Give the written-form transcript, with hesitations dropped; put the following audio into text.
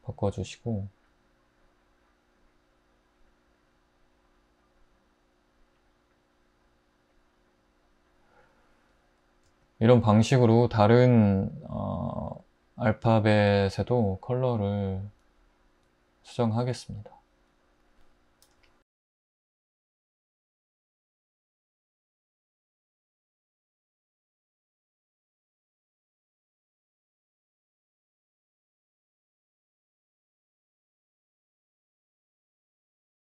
바꿔주시고 이런 방식으로 다른 알파벳에도 컬러를 수정하겠습니다.